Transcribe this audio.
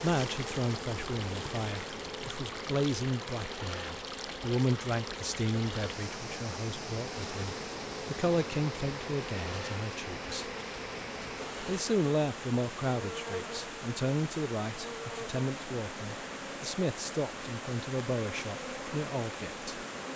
Madge had thrown fresh wood on the fire, which was blazing blackly now. The woman drank the steaming beverage which her host brought with him. The colour came faintly again into her cheeks. They soon left the more crowded streets, and turning to the right, after 10 minutes' walking, the smith stopped in front of a borough shop near Aldgate.